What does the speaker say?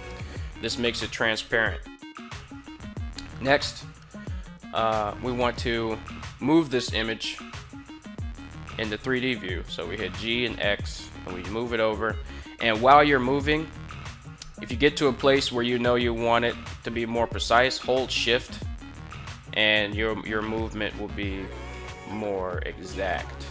This makes it transparent. Next, we want to move this image in the 3D view. So we hit G and X and we move it over. And while you're moving, if you get to a place where you know you want it to be more precise, hold Shift and your movement will be more exact.